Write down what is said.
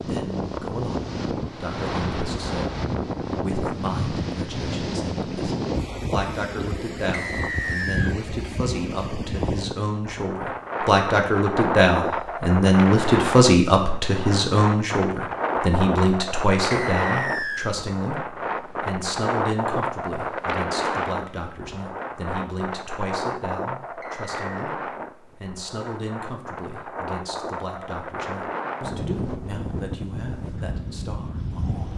then go along, Dr. Armquist said, with my congratulations and blessings. Black Doctor looked it down, and then lifted Fuzzy up to his own shoulder. Black Doctor looked it down, and then lifted Fuzzy up to his own shoulder. Then he blinked twice at Dal, trustingly, and snuggled in comfortably against the Black Doctor's neck. Then he blinked twice at Dal, trustingly, and snuggled in comfortably against the Black Doctor's neck. What to do now that you have that star on your